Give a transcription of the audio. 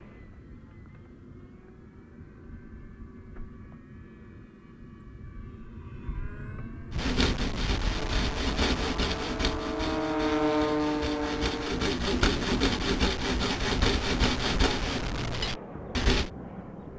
(no speech)